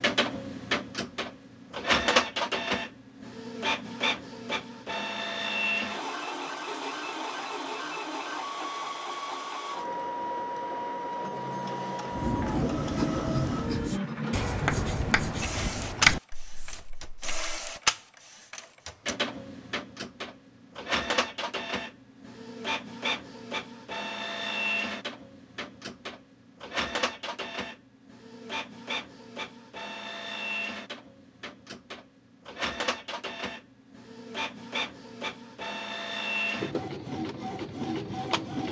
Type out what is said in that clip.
(no speech)